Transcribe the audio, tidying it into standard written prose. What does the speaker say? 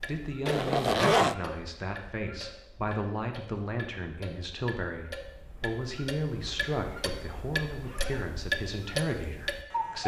Did the young man recognize that face by the light of the lantern in his tilbury, or was he merely struck with the horrible appearance of his interrogator?